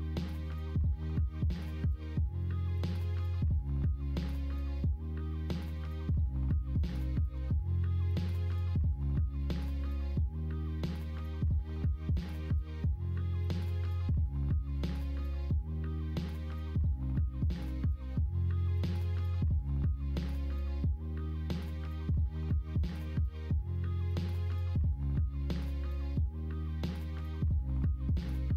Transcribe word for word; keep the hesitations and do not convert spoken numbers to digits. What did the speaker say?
(no speech)